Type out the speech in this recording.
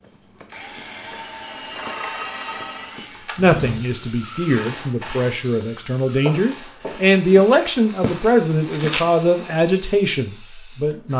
Nothing is to be feared from the pressure of external dangers, and the election of the president is a cause of agitation, but not